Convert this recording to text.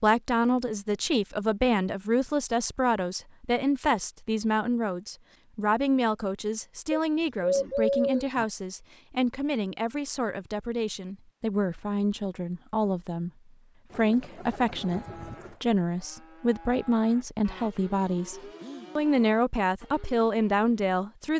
Black Donald is the chief of a band of ruthless desperados that infest these mountain roads, robbing mail coaches, stealing Negroes, breaking into houses, and committing every sort of depredation. They were fine children, all of them. Frank, affectionate, generous, with bright minds and healthy bodies. Following the narrow path uphill and down dale through